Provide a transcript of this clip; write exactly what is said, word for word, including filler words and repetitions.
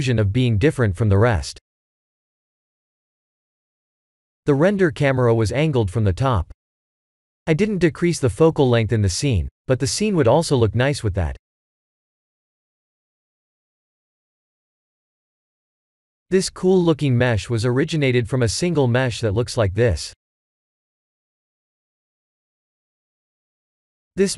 illusion of being different from the rest. The render camera was angled from the top. I didn't decrease the focal length in the scene, but the scene would also look nice with that. This cool looking mesh was originated from a single mesh that looks like this. This